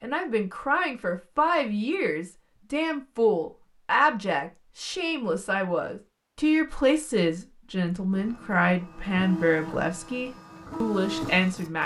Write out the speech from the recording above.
And I've been crying for 5 years. Damn fool. Abject. Shameless I was. To your places, gentlemen, cried Pan Vrublevsky. Foolish, answered Max.